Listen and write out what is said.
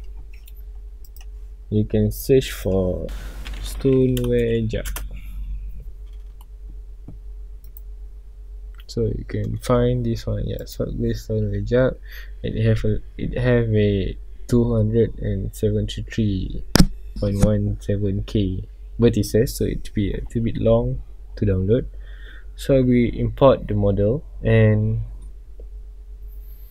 you can search for stoneware jack. So you can find this one. Yeah, Saltglaze stoneware jack. It have a 273.17K vertices, so it be a little bit long to download. So we import the model, and